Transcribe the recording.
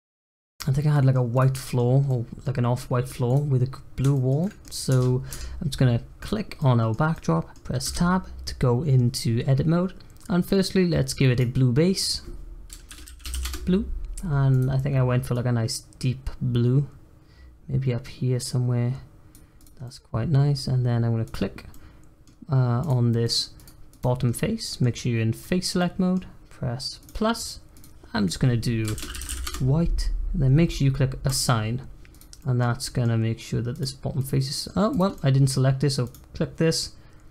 I think I had like a white floor, or like an off-white floor with a blue wall. So I'm just going to click on our backdrop, press tab to go into edit mode. And firstly, let's give it a blue base. Blue. And I think I went for like a nice deep blue. Maybe up here somewhere. That's quite nice. And then I'm going to click on this bottom face. Make sure you're in face select mode. Press plus. I'm just going to do white. And then make sure you click assign, and that's gonna make sure that this bottom face is, oh well, I didn't select this, so click this,